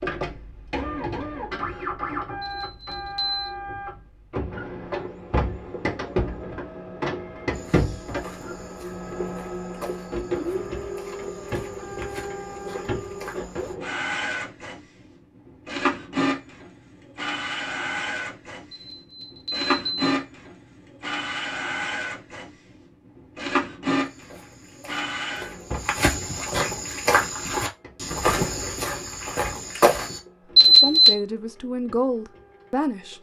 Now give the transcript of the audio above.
Some say that it was to win gold, vanish.